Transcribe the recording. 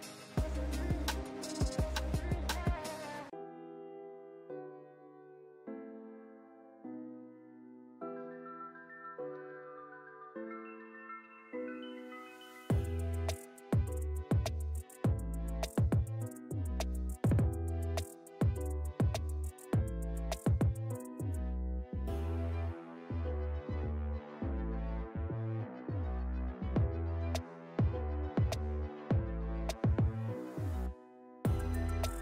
(no speech)